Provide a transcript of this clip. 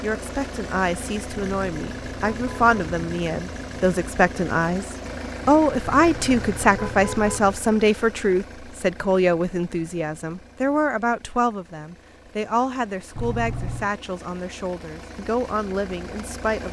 Your expectant eyes ceased to annoy me. I grew fond of them in the end, those expectant eyes. Oh, if I too could sacrifice myself someday for truth, said Kolya with enthusiasm. There were about 12 of them. They all had their school bags or satchels on their shoulders, to go on living in spite of